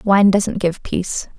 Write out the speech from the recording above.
Wine doesn't give peace.